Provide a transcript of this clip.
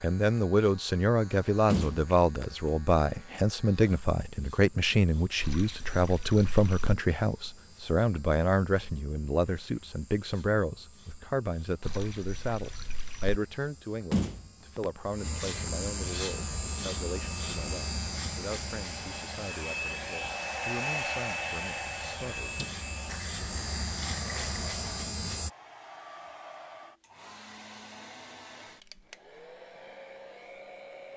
And then the widowed Senora Gavilaso de Valdes rolled by, handsome and dignified, in the great machine in which she used to travel to and from her country house, surrounded by an armed retinue in leather suits and big sombreros, with carbines at the bows of their saddles. I had returned to England to fill a prominent place in my own little world, without relations to my left, without friends whose society offered a floor. He remained silent for a minute, startled.